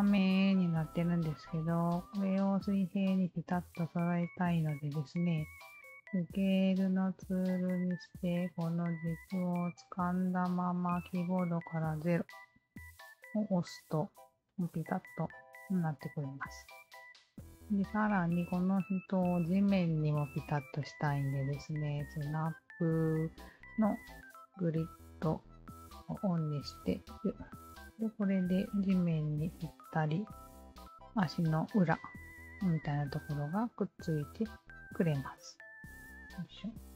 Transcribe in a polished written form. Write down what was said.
雨になってるんですけど、これを水平にピタッと揃えたいのでですね、スケールのツールにして、この軸を掴んだままキーボードから0を押すと、ピタッとなってくれます。で、さらにこの人を地面にもピタッとしたいんでですね、スナップのグリッドをオンにして、で、これで地面にぴったり足の裏みたいなところがくっついてくれます。よいしょ。